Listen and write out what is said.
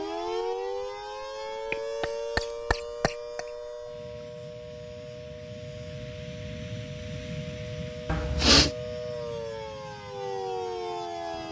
(no speech)